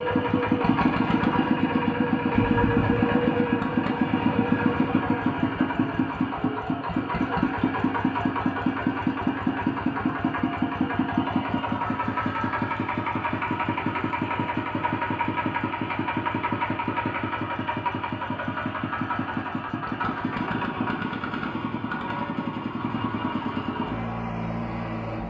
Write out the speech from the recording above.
(no speech)